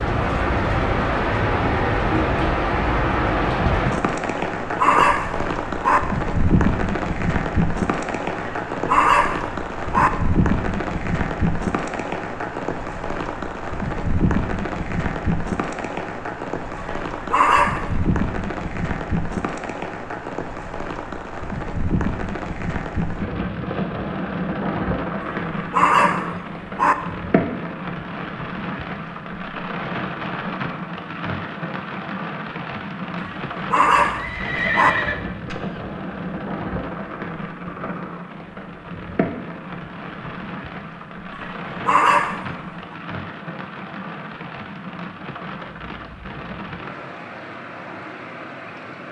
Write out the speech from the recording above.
(no speech)